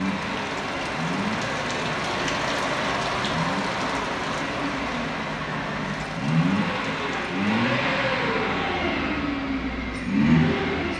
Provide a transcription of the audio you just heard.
(no speech)